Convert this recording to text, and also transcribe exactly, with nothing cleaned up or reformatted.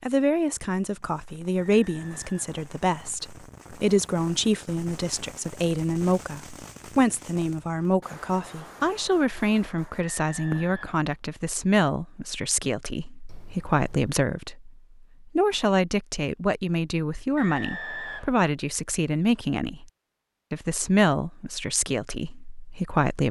Of the various kinds of coffee, the Arabian is considered the best. It is grown chiefly in the districts of Aden and Mocha, whence the name of our Mocha coffee. I shall refrain from criticizing your conduct of this mill, Mister Skeelty, he quietly observed. Nor shall I dictate what you may do with your money, provided you succeed in making any. Of this mill, Mister Skeelty, he quietly